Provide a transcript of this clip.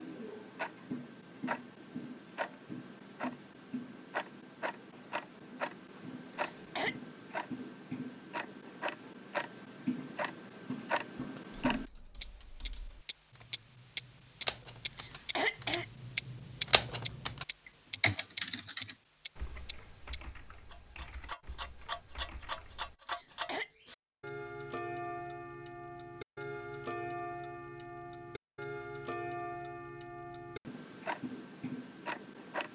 (no speech)